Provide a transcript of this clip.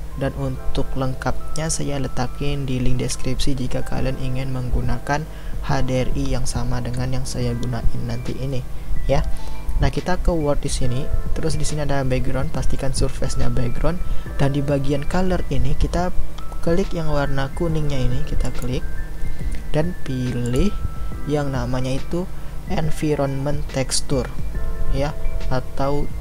Dan untuk lengkapnya saya letakin di link deskripsi jika kalian ingin menggunakan HDRI yang sama dengan yang saya gunain nanti ini ya. Nah, kita ke Word di sini, terus di sini ada background, pastikan surface-nya background, dan di bagian color ini kita klik yang warna kuningnya ini, kita klik dan pilih yang namanya itu environment texture ya, atau